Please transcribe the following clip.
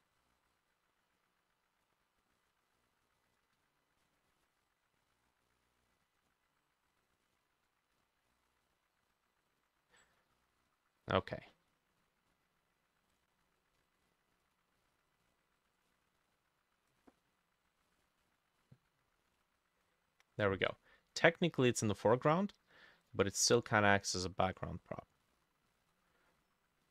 Okay. There we go. Technically, it's in the foreground, but it still kind of acts as a background prop.